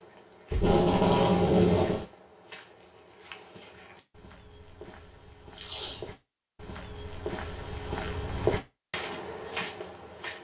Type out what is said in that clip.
(no speech)